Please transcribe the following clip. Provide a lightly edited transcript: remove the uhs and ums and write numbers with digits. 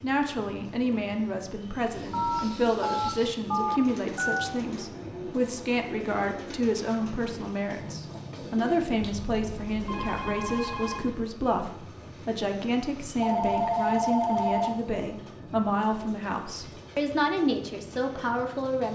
naturally any man who has been president and filled other positions accumulates such things with scant regard to his own personal merits. Another famous place for handicap races was Cooper's Bluff, a gigantic sandbank rising from the edge of the bay a mile from the house. There is not in nature so powerful a remedy